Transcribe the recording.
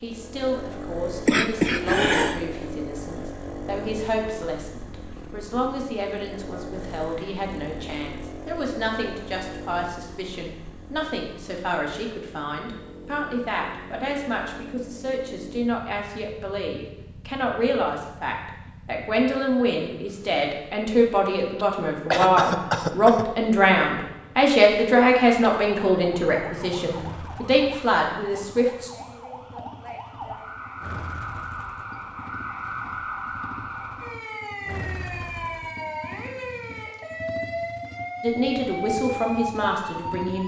He still, of course, earnestly longed to prove his innocence, though his hopes lessened; for as long as the evidence was withheld he had no chance. There was nothing to justify suspicion, nothing, so far as she could find. Partly that, but as much because the searchers do not as yet believe, cannot realize the fact, that Gwendoline Wynn is dead, and her body at the bottom of the Wye, robbed and drowned. As yet the drag has not been called into requisition. The deep flood, with a swift it needed a whistle from his master to bring him